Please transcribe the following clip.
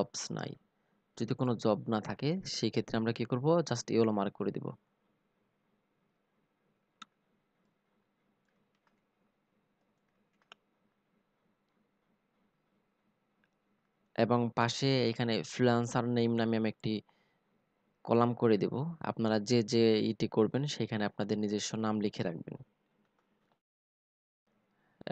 Jobs নাই। যদি কোনো জব না থাকে সেই ক্ষেত্রে আমরা কি করব, জাস্ট ইয়েলো মার্ক করে দিব। এবং পাশে এখানে ফ্রিল্যান্সার নেম নামে আমি একটি কলাম করে দেব। আপনারা যে যে ইটি করবেন সেখানে আপনাদের নিজস্ব নাম লিখে রাখবেন।